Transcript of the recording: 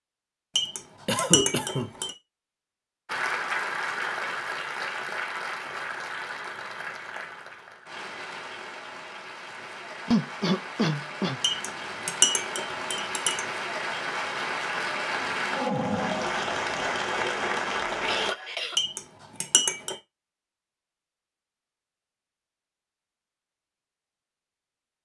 (no speech)